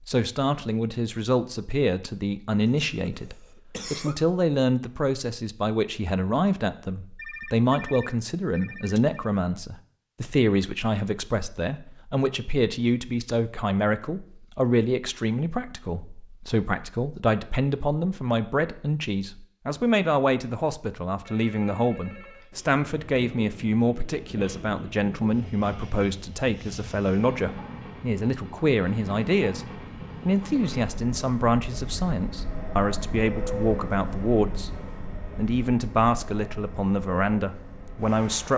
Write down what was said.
So startling would his results appear to the uninitiated. But until they learned the processes by which he had arrived at them, they might well consider him as a necromancer. The theories which I have expressed there, and which appear to you to be so chimerical, are really extremely practical. So practical that I depend upon them for my bread and cheese. As we made our way to the hospital after leaving the Holborn, Stamford gave me a few more particulars about the gentleman whom I proposed to take as a fellow lodger. He is a little queer in his ideas, an enthusiast in some branches of science, as to be able to walk about the wards, and even to bask a little upon the veranda. When I was struck